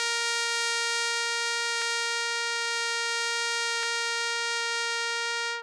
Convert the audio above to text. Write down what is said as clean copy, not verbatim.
(no speech)